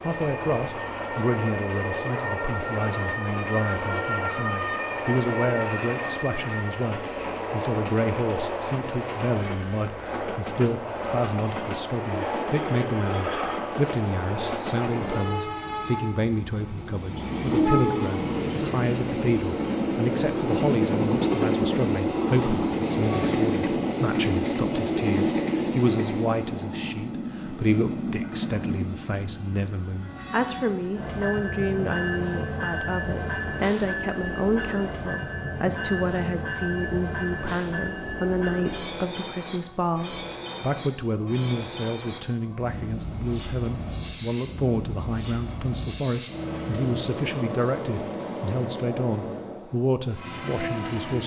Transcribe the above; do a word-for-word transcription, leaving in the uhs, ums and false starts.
Halfway across, and when he had already sighted the path rising high and dry upon the farther side, he was aware of a great splashing on his right, and saw a grey horse sink to its belly in the mud, and still spasmodically struggling. Dick made the round, lifting the ice, sounding the panels, seeking vainly to open the cupboard. It was a pillared ground, as high as a cathedral, and except for the hollies among which the lads were struggling, open to the smallest wind. Matcham had stopped his tears. He was as white as a sheet, but he looked Dick steadily in the face and never moved. As for me, no one dreamed I knew aught of it, and I kept my own counsel as to what I had seen in the blue parlour on the night of the Christmas ball. Backward to where the windmill sails were turning black against the blue of heaven, one looked forward to the high ground of Tunstall Forest, and he was sufficiently directed and held straight on, the water washing into his horse's